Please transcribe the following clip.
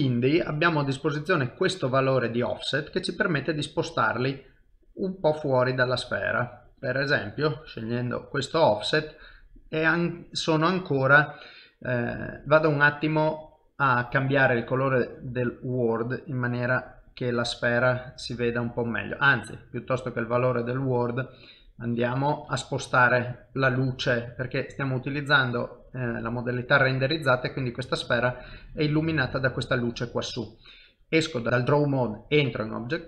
Quindi abbiamo a disposizione questo valore di offset che ci permette di spostarli un po' fuori dalla sfera. Per esempio, scegliendo questo offset, vado un attimo a cambiare il colore del Word in maniera che la sfera si veda un po' meglio. Anzi, piuttosto che il valore del Word, andiamo a spostare la luce, perché stiamo utilizzando la modalità renderizzata e quindi questa sfera è illuminata da questa luce qua su. Esco dal Draw Mode, entro in Object